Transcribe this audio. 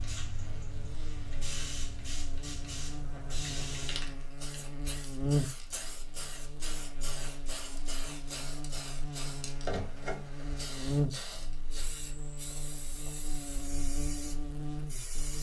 (no speech)